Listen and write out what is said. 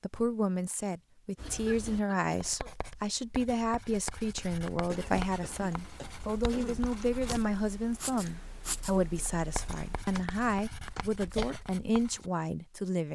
The poor woman said, with tears in her eyes, "I should be the happiest creature in the world if I had a son. Although he was no bigger than my husband's thumb, I would be satisfied, and high, with a door an inch wide, to live in."